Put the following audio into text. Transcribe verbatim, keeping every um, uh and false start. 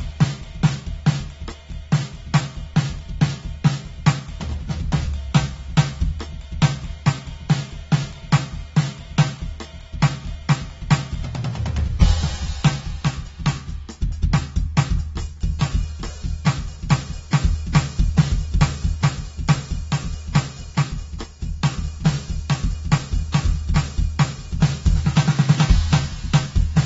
(no speech)